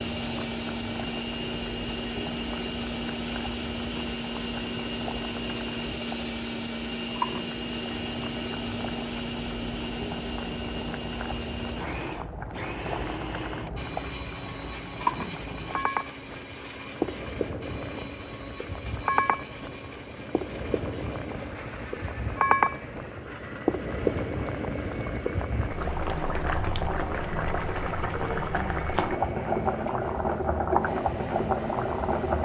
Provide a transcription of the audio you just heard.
(no speech)